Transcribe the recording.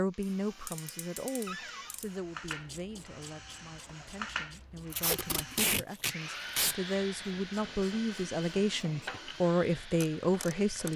would be no promises at all, since it would be in vain to allege my intention in regard to my future actions to those who would not believe this allegation, or if they over hastily